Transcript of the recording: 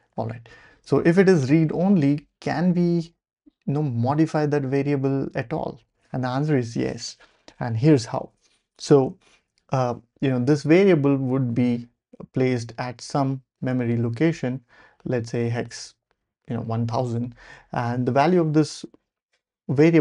All right. So if it is read only, can we modify that variable at all? And the answer is yes. And here's how. So this variable would be placed at some memory location, let's say hex 1000, and the value of this variable